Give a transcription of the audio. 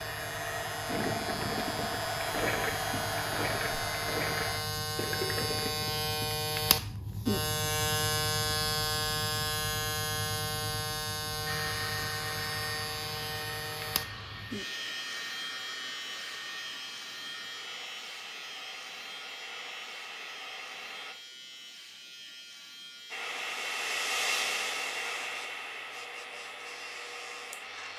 (no speech)